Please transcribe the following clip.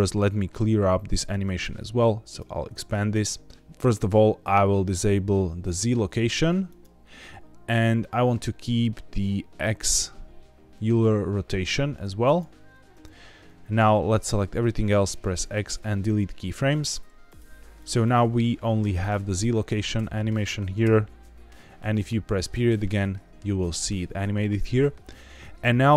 First, let me clear up this animation as well. So I'll expand this. First of all, I will disable the Z location, and I want to keep the X Euler rotation as well. Now let's select everything else, press X and delete keyframes. So now we only have the Z location animation here, and if you press period again, you will see it animated here. And now